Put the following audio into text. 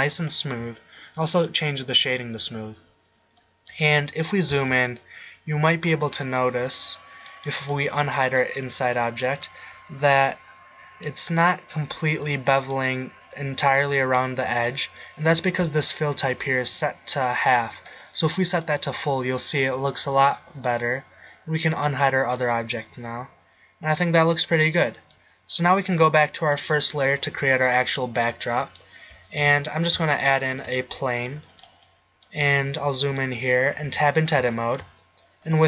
nice and smooth. Also change the shading to smooth. And if we zoom in, you might be able to notice, if we unhide our inside object, that it's not completely beveling entirely around the edge, and that's because this fill type here is set to half. So if we set that to full, you'll see it looks a lot better. We can unhide our other object now, and I think that looks pretty good. So now we can go back to our first layer to create our actual backdrop, and I'm just going to add in a plane, and I'll zoom in here and tab into edit mode, and with